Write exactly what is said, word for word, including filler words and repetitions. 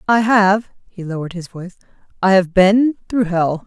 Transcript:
I have, he lowered his voice, I have been through hell.